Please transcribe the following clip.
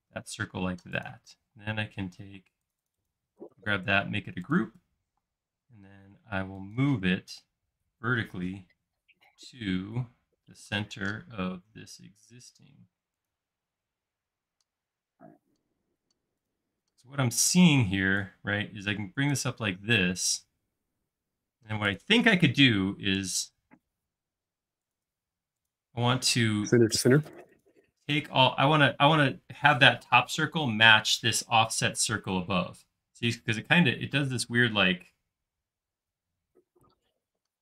that circle like that. And then I can grab that, make it a group, and then I will move it vertically to the center of this existing. So what I'm seeing here, right, is I can bring this up like this. And what I think I could do is I want to center to center. I want to have that top circle match this offset circle above. See, because it does this weird, like,